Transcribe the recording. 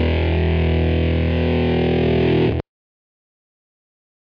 (no speech)